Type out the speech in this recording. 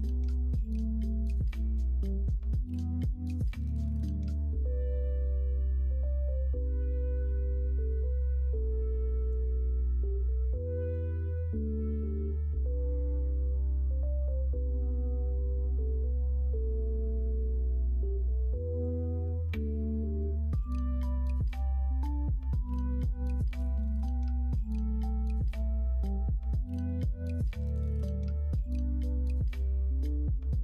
(no speech)